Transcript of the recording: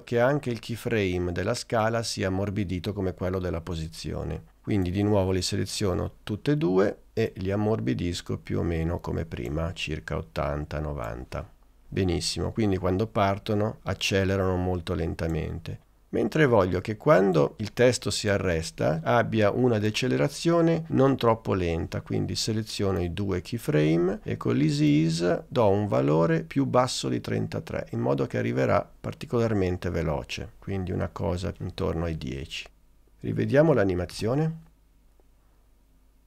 che anche il keyframe della scala sia ammorbidito come quello della posizione. Quindi di nuovo li seleziono tutte e due e li ammorbidisco più o meno come prima, circa 80-90. Benissimo, quindi quando partono accelerano molto lentamente. Mentre voglio che quando il testo si arresta abbia una decelerazione non troppo lenta, quindi seleziono i due keyframe e con l'Easy Ease do un valore più basso di 33, in modo che arriverà particolarmente veloce, quindi una cosa intorno ai 10. Rivediamo l'animazione.